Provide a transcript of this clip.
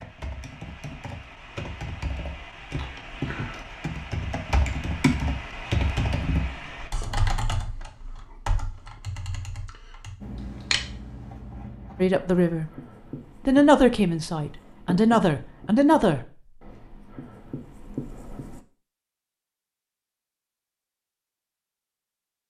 Right up the river. Then another came in sight, and another, and another.